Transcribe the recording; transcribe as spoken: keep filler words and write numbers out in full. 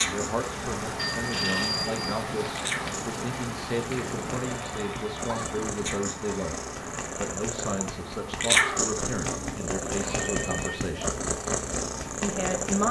Your heart's perfect, and again, like Malchus, was thinking sadly of the parting stage was gone through with those they loved, but no signs of such thoughts were apparent in their faces or conversation. He had